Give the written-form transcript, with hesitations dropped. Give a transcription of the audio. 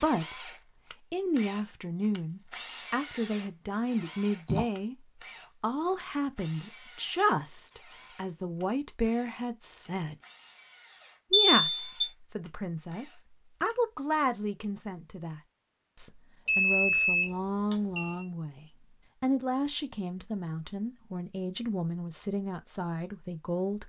But in the afternoon, after they had dined at midday, all happened just as the white bear had said. "Yes," said the princess, "I will gladly consent to that," and rode for a long, long way. And at last she came to the mountain where an aged woman was sitting outside with a gold